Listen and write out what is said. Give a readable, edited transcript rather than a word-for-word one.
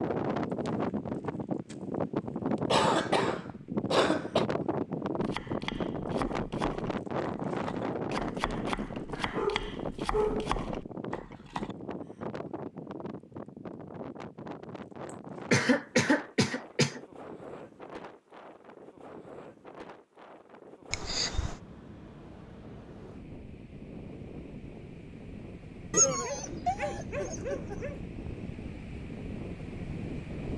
(no speech)